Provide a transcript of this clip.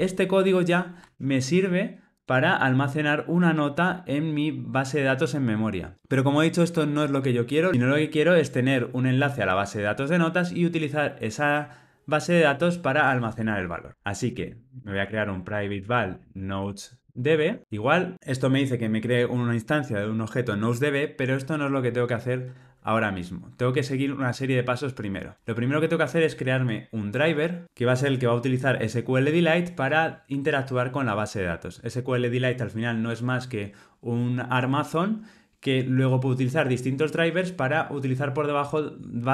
este código ya me sirve para almacenar una nota en mi base de datos en memoria. Pero como he dicho, esto no es lo que yo quiero, sino lo que quiero es tener un enlace a la base de datos de notas y utilizar esa base de datos para almacenar el valor. Así que me voy a crear un private val notesdb. Igual, esto me dice que me cree una instancia de un objeto notesdb, pero esto no es lo que tengo que hacer ahora mismo. Tengo que seguir una serie de pasos primero. Lo primero que tengo que hacer es crearme un driver que va a ser el que va a utilizar SQLDelete para interactuar con la base de datos. SQLDelete al final no es más que un armazón que luego puedo utilizar distintos drivers para utilizar por debajo